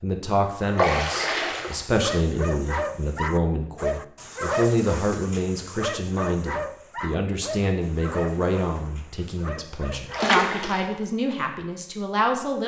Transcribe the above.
And the talk then was, especially in Italy and at the Roman court, if only the heart remains Christian-minded, the understanding may go right on taking its pleasure. Preoccupied with his new happiness to allow so little